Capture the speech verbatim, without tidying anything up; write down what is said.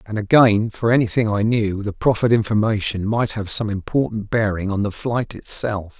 And again, for anything I knew, the proffered information might have some important bearing on the flight itself.